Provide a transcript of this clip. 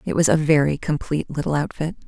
It was a very complete little outfit.